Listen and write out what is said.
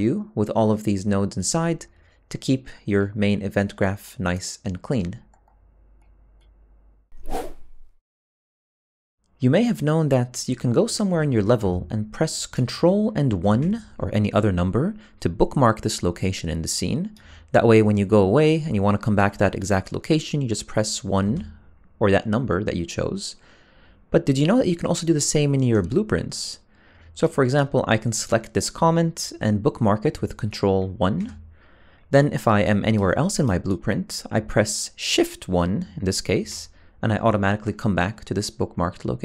view with all of these nodes inside to keep your main event graph nice and clean. You may have known that you can go somewhere in your level and press Ctrl and 1 or any other number to bookmark this location in the scene. That way when you go away and you want to come back to that exact location, you just press 1 or that number that you chose. But did you know that you can also do the same in your blueprints? So for example, I can select this comment and bookmark it with Ctrl 1. Then if I am anywhere else in my blueprint, I press Shift 1 in this case, and I automatically come back to this bookmarked location.